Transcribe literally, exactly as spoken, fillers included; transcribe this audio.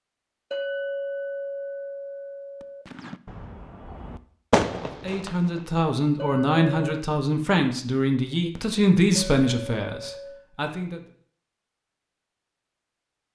eight hundred thousand or nine hundred thousand francs during the year. Touching these Spanish affairs, I think that